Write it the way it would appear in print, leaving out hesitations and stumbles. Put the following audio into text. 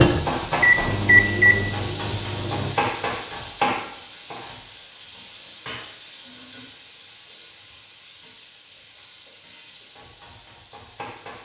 (no speech)